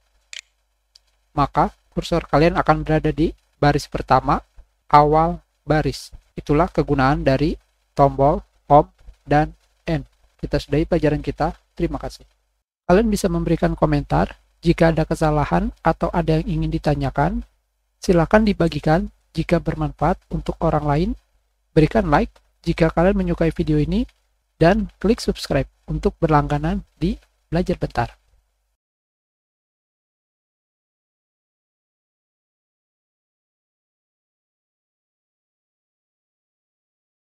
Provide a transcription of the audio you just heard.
maka kursor kalian akan berada di baris pertama, awal baris. Itulah kegunaan dari tombol Home dan End. Kita sudahi pelajaran kita. Terima kasih. Kalian bisa memberikan komentar. Jika ada kesalahan atau ada yang ingin ditanyakan, silakan dibagikan jika bermanfaat untuk orang lain. Berikan like jika kalian menyukai video ini, dan klik subscribe untuk berlangganan di Belajar Bentar.